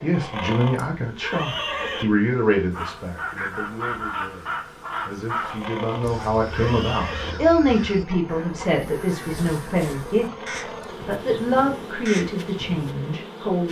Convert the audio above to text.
Yes, Jimmy, I got shot. He reiterated this fact, as if he did not know how it came about. Ill-natured people have said that this was no fairy gift, but that love created the change,